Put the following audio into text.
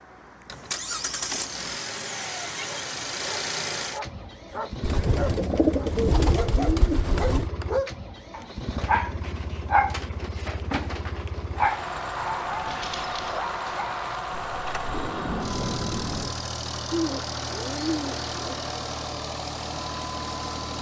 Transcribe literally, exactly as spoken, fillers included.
(no speech)